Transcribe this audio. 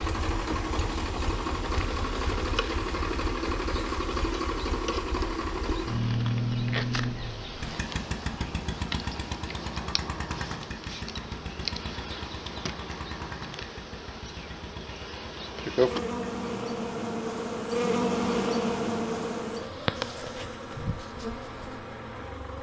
(no speech)